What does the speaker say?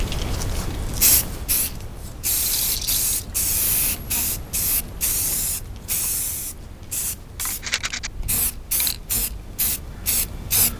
(no speech)